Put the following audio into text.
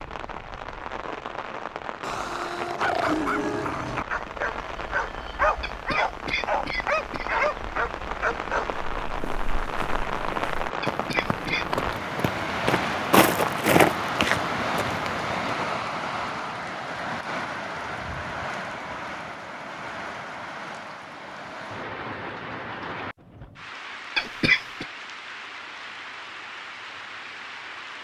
(no speech)